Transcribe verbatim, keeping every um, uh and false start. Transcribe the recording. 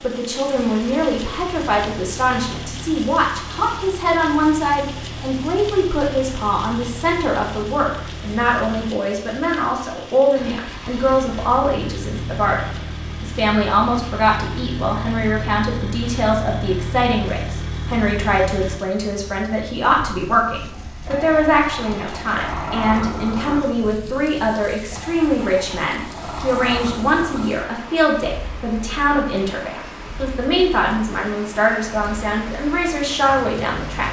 But the children were nearly petrified with astonishment to see Watch cock his head on one side and gravely put his paw on the center of the work. And not only boys, but men also, old and young, and girls of all ages into the bargain. His family almost forgot to eat while Henry recounted the details of the exciting race. Henry tried to explain to his friend that he ought to be working, but there was actually no time, and, in company with three other extremely rich men, he arranged once a year a field day for the town of Intervale. Since the main thought in his mind when the starter's gong sounded and the racers shot away down the track.